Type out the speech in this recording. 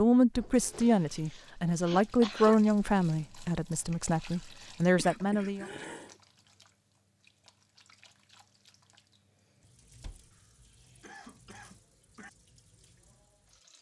A woman to Christianity and has a likely grown young family, added Mr. McSnagley. And there's that man of the...